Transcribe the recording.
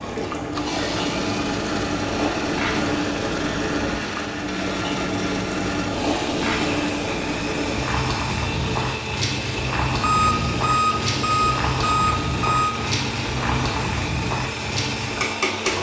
(no speech)